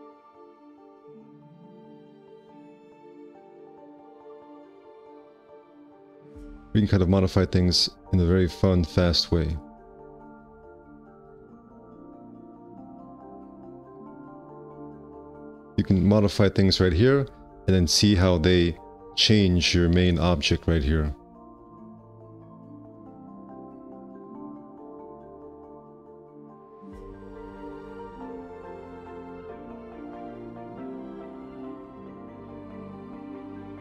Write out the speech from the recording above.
We can kind of modify things in a very fun, fast way. You can modify things right here and then see how they change your main object right here.